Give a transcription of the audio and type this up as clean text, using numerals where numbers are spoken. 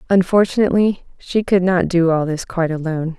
Unfortunately, she could not do all this quite alone.